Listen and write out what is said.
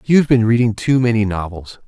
You've been reading too many novels.